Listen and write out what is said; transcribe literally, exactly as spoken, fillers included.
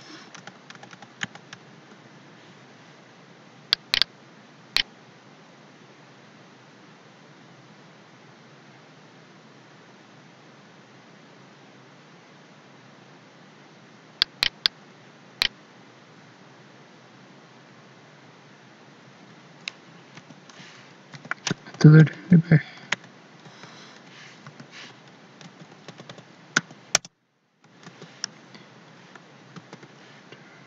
Third, okay.